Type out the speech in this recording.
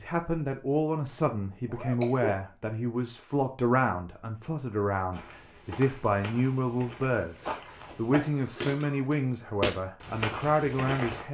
It happened that all on a sudden he became aware that he was flocked around and fluttered around as if by innumerable birds. The whizzing of so many wings, however, and the crowding around his